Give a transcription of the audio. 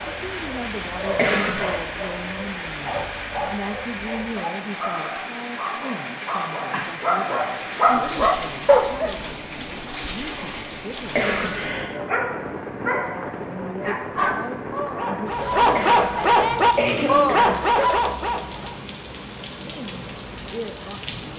Kasi we have the water going and as he drew near, he saw a tall swing stand by his river. And in the swing, the child was saying, "You can get with his paws and his tail.